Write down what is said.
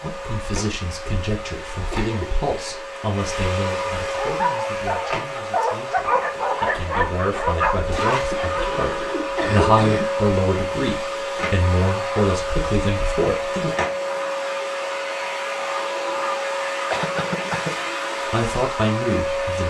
What can physicians conjecture from feeling a pulse unless they know that according as the blood changes its nature, it can be verified by the warmth of the heart in a higher or lower degree, and more or less quickly than before? I thought I knew of the